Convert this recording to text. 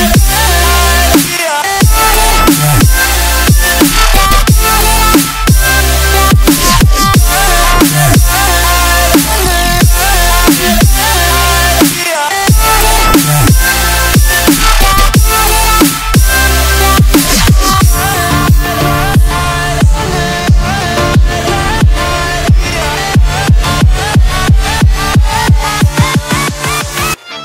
(no speech)